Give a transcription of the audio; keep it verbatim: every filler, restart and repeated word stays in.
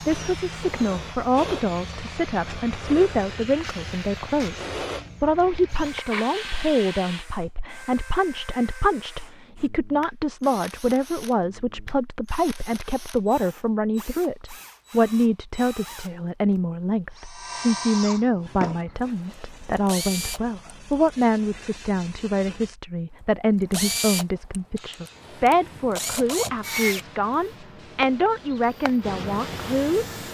This was a signal for all the dolls to sit up and smooth out the wrinkles in their clothes. But although he punched a long hole down the pipe, and punched and punched, he could not dislodge whatever it was which plugged the pipe and kept the water from running through it. What need to tell this tale at any more length, since you may know by my telling it that all went well. For what man would sit down to write a history that ended in his own discomfiture? Bed for a clue after he's gone? And don't you reckon they'll want clues?